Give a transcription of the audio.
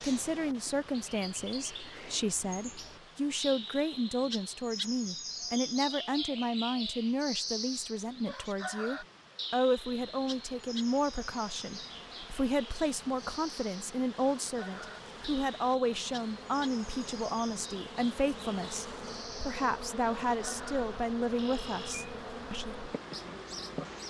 "Considering the circumstances," she said, "you showed great indulgence towards me, and it never entered my mind to nourish the least resentment towards you. Oh, if we had only taken more precaution, if we had placed more confidence in an old servant who had always shown unimpeachable honesty and faithfulness, perhaps thou hadst still been living with us."